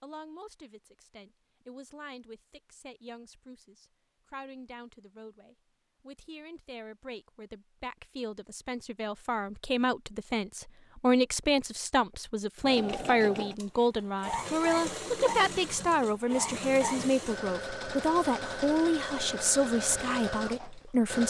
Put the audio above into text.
Along most of its extent, it was lined with thick-set young spruces, crowding down to the roadway, with here and there a break where the back field of a Spencervale farm came out to the fence, or an expanse of stumps was aflame with fireweed and goldenrod. Marilla, look at that big star over Mr. Harrison's maple grove, with all that holy hush of silvery sky about it. Nor from